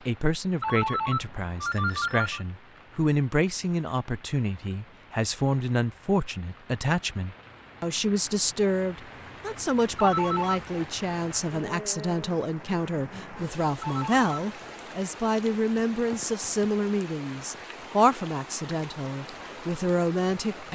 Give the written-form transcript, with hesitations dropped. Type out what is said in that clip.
A person of greater enterprise than discretion, who in embracing an opportunity has formed an unfortunate attachment. She was disturbed, not so much by the unlikely chance of an accidental encounter with Ralph Marvell, as by the remembrance of similar meetings, far from accidental, with the romantic